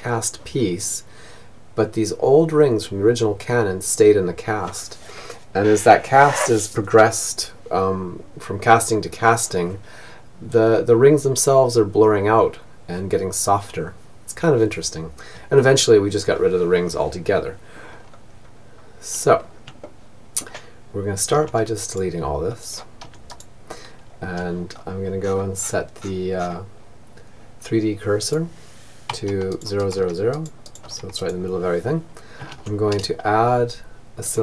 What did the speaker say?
cast piece, but these old rings from the original canon stayed in the cast. And as that cast is progressed from casting to casting, the rings themselves are blurring out and getting softer. It's kind of interesting. And eventually we just got rid of the rings altogether. So we're going to start by just deleting all this. And I'm going to go and set the 3D cursor to 0, 0, 0. So it's right in the middle of everything. I'm going to add a